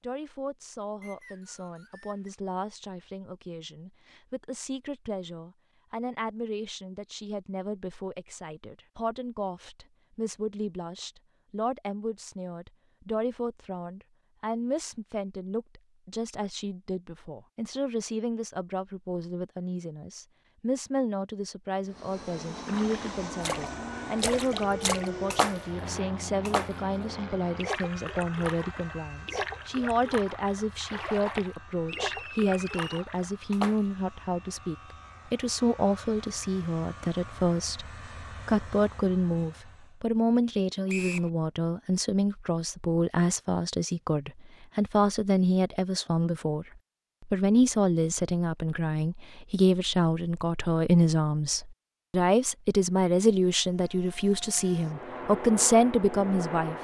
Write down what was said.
Doryforth saw her concern upon this last trifling occasion with a secret pleasure and an admiration that she had never before excited. Horton coughed, Miss Woodley blushed, Lord Elmwood sneered, Doryforth frowned, and Miss Fenton looked just as she did before. Instead of receiving this abrupt proposal with uneasiness, Miss Milner, to the surprise of all present, immediately consented, and gave her guardian an opportunity of saying several of the kindest and politest things upon her ready compliance. She halted as if she feared to approach. He hesitated as if he knew not how to speak. It was so awful to see her that at first Cuthbert couldn't move. But a moment later he was in the water and swimming across the pool as fast as he could, and faster than he had ever swum before. But when he saw Liz sitting up and crying, he gave a shout and caught her in his arms. Ryves, it is my resolution that you refuse to see him, or consent to become his wife.